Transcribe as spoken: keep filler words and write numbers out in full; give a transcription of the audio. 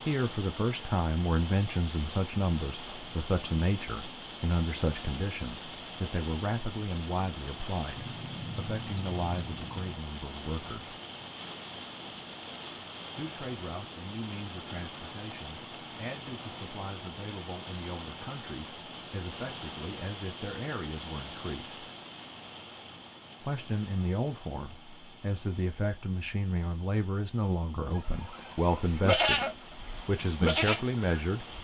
Here, for the first time, were inventions in such numbers, with such a nature, and under such conditions, that they were rapidly and widely applied, affecting the lives of a great number of workers. New trade routes and new means of transportation add to the supplies available in the older countries as effectively as if their areas were increased. Question in the old form as to the effect of machinery on labor is no longer open. Wealth invested, which has been carefully measured